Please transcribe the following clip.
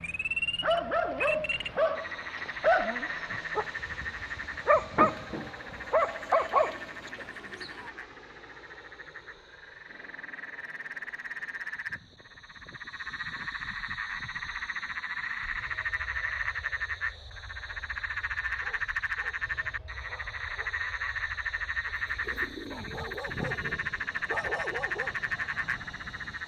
(no speech)